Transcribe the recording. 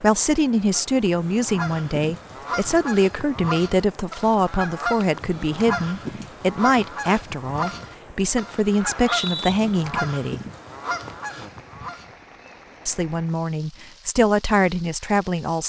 While sitting in his studio musing one day, it suddenly occurred to me that if the flaw upon the forehead could be hidden, it might, after all, be sent for the inspection of the hanging committee. One morning, still attired in his traveling all